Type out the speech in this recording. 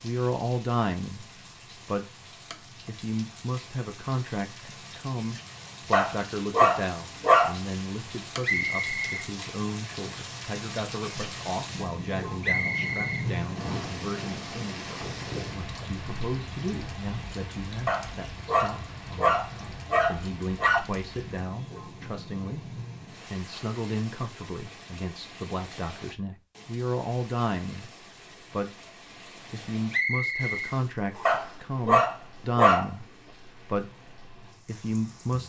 We are all dying. But if you must have a contract, come. Black Doctor looked at Dao, and then lifted Fuzzy up to his own shoulder. Tiger got the request off while Jack and Dao strapped down to the conversion simulator. What do you propose to do, now that you have that stock on? Then he blinked twice at Dao, trustingly, and snuggled in comfortably against the Black Doctor's neck. We are all dying. But if you must have a contract, come. Dying. But if you must